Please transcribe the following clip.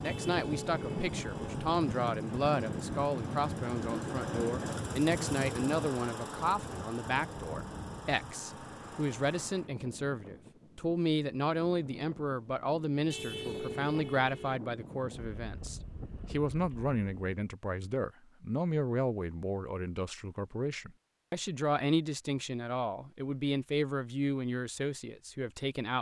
Next night, we stuck a picture, which Tom drawed in blood, of a skull and crossbones on the front door, and next night, another one of a coffin on the back door. X, who is reticent and conservative, told me that not only the Emperor, but all the ministers were profoundly gratified by the course of events. He was not running a great enterprise there, no mere railway board or industrial corporation. If I should draw any distinction at all, it would be in favor of you and your associates, who have taken out